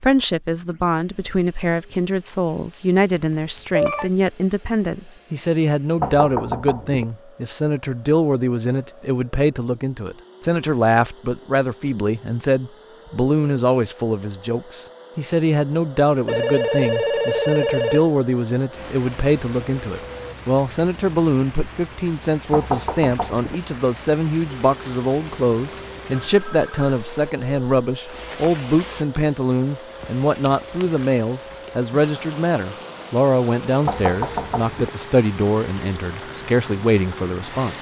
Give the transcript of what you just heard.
Friendship is the bond between a pair of kindred souls, united in their strength and yet independent. He said he had no doubt it was a good thing. If Senator Dilworthy was in it, it would pay to look into it. Senator laughed, but rather feebly, and said, "Balloon is always full of his jokes." He said he had no doubt it was a good thing. If Senator Dilworthy was in it, it would pay to look into it. Well, Senator Balloon put 15 cents worth of stamps on each of those 7 huge boxes of old clothes, and shipped that ton of second-hand rubbish, old boots and pantaloons, and whatnot through the mails as registered matter. Laura went downstairs, knocked at the study door, and entered, scarcely waiting for the response.